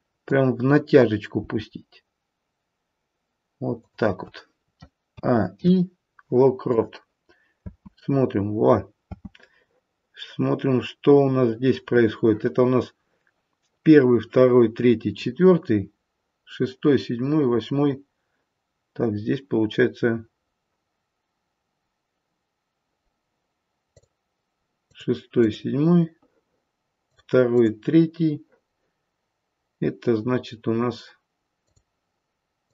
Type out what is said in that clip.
прям в натяжечку пустить. Вот так вот. И локрот. Смотрим. Смотрим, что у нас здесь происходит. Это у нас 1, 2, 3, 4, 6, 7, 8. Так, здесь получается 6, 7, 2, 3. Это значит у нас